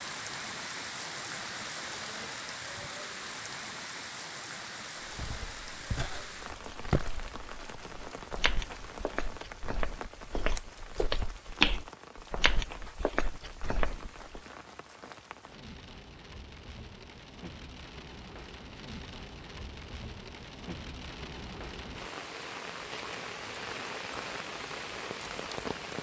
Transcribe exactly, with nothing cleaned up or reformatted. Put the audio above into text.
(no speech)